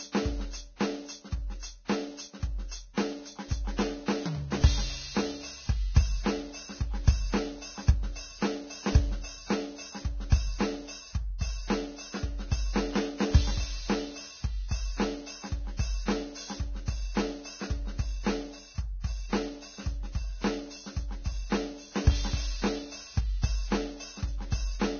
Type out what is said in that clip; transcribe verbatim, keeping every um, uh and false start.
(no speech)